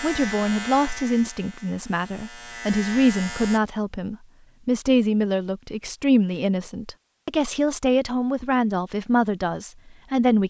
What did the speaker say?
Winterbourne had lost his instinct in this matter, and his reason could not help him. Miss Daisy Miller looked extremely innocent. "I guess he'll stay at home with Randolph if mother does, and then we